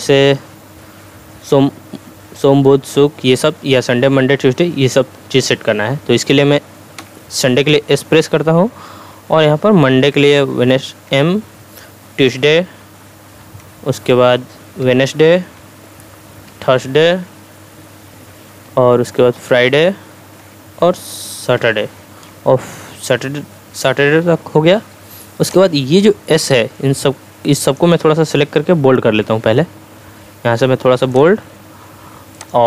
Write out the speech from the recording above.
से सोम बुध शुक्र ये सब, या संडे मंडे ट्यूसडे ये सब चीज़ सेट करना है। तो इसके लिए मैं संडे के लिए एस प्रेस करता हूँ और यहाँ पर मंडे के लिए एम, ट्यूसडे, उसके बाद वेडनेसडे, थर्सडे और उसके बाद फ्राइडे और सैटरडे, और सैटरडे तक हो गया। उसके बाद ये जो एस है इस सबको मैं थोड़ा सा सिलेक्ट करके बोल्ड कर लेता हूँ। पहले यहाँ से मैं थोड़ा सा बोल्ड